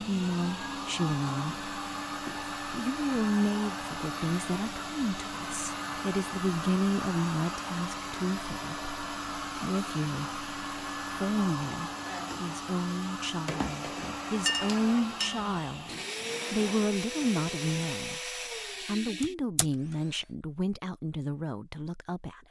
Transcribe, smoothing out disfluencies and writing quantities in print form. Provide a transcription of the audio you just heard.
You know, she went on, you were made for the things that are coming to us. It is the beginning of my task to fulfill. With you, for you, his own child. His own child. They were a little knot of men, and the window being mentioned went out into the road to look up at it.